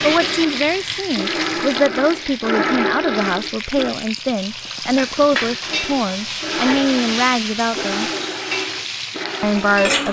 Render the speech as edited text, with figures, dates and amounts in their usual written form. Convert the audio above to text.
But what seemed very strange was that those people who came out of the house were pale and thin, and their clothes were torn and hanging in rags about them. Iron bars of